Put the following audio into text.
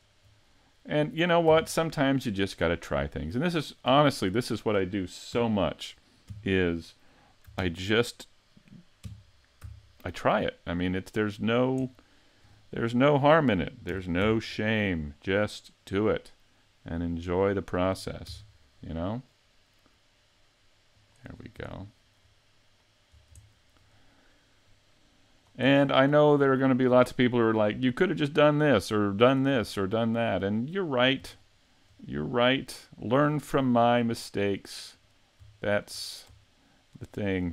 And you know what? Sometimes you just got to try things. And this is, honestly, this is what I do so much, is I try it. I mean, there's no harm in it. There's no shame. Just do it and enjoy the process, you know? There we go. And I know there are going to be lots of people who are like, you could have just done this or done that. And you're right. You're right. Learn from my mistakes. That's the thing.